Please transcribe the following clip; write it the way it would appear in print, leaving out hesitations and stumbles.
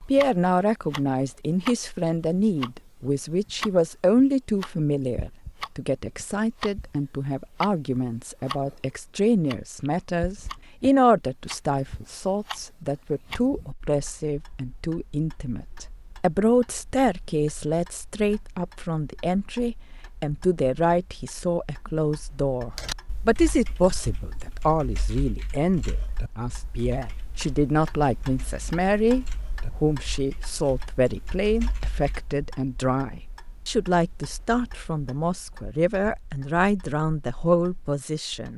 Pierre now recognized in his friend a need with which he was only too familiar, to get excited and to have arguments about extraneous matters in order to stifle thoughts that were too oppressive and too intimate. A broad staircase led straight up from the entry, and to the right he saw a closed door. "But is it possible that all is really ended?" asked Pierre. She did not like Princess Mary, whom she thought very plain, affected and dry. She should like to start from the Moskva River and ride round the whole position.